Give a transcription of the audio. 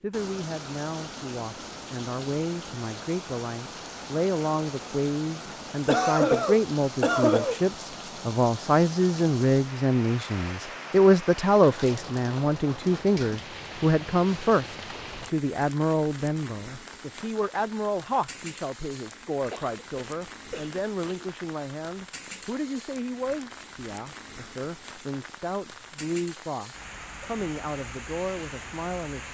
Thither we had now to walk, and our way, to my great delight, lay along the quays and beside the great multitude of ships of all sizes and rigs and nations. It was the tallow faced man wanting 2 fingers who had come first to the Admiral Benbow. "If he were Admiral Hawke, he shall pay his score," cried Silver, and then, relinquishing my hand, "Who did you say he was?" he asked. "A sir in stout blue cloth, coming out of the door with a smile on his